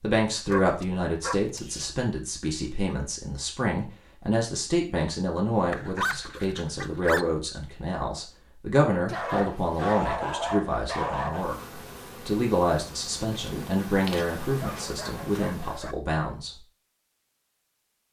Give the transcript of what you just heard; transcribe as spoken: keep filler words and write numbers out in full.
The banks throughout the United States had suspended specie payments in the spring, and as the state banks in Illinois were the fiscal agents of the railroads and canals, the governor called upon the lawmakers to revise their own work, to legalize the suspension and bring their improvement system within possible bounds.